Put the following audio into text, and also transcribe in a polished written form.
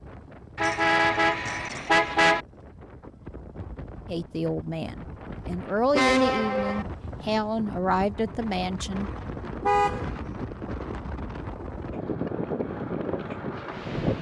Ate the old man. And early in the evening, Helen arrived at the mansion.